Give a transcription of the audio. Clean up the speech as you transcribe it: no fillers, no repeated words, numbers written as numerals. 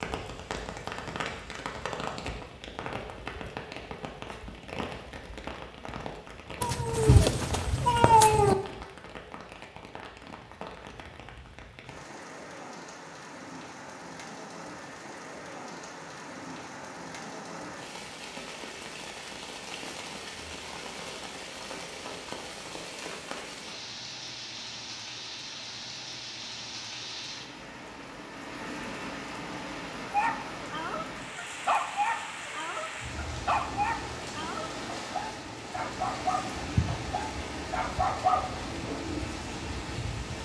(no speech)